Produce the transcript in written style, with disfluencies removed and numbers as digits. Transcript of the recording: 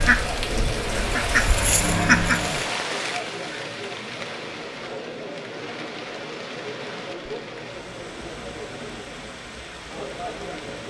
(no speech)